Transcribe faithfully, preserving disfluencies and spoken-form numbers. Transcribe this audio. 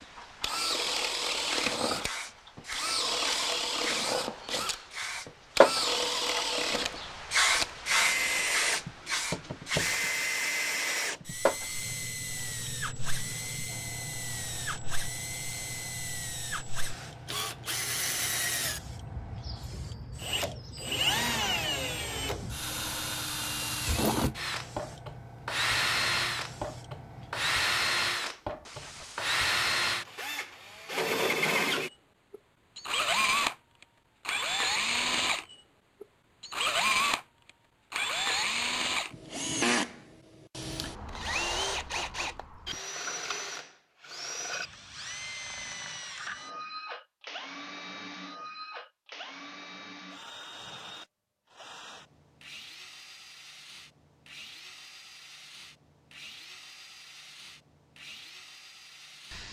(no speech)